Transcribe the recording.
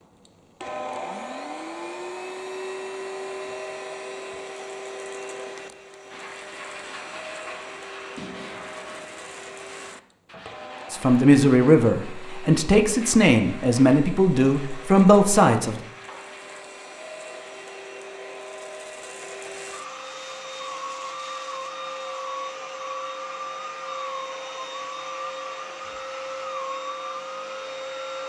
From the Missouri River, and takes its name, as many people do, from both sides of it.